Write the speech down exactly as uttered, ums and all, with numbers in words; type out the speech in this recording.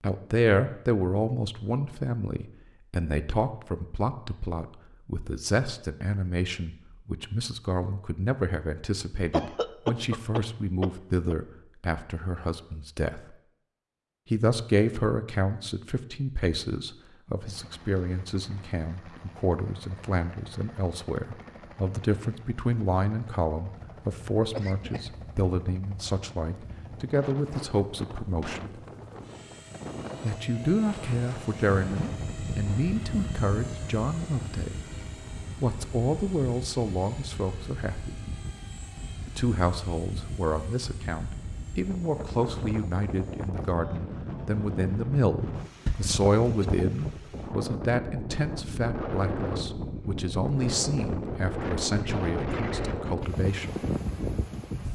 Out there, they were almost one family, and they talked from plot to plot with the zest and animation which Missus Garland could never have anticipated when she first removed thither after her husband's death. He thus gave her accounts at fifteen paces of his experiences in camp, in quarters, in Flanders, and elsewhere, of the difference between line and column, of forced marches, billeting, and such like, together with his hopes of promotion. That you do not care for dairymen, and mean to encourage John Loveday. What's all the world so long as folks are happy? The two households were on this account even more closely united in the garden than within the mill. The soil within was of that intense fat blackness which is only seen after a century of constant cultivation.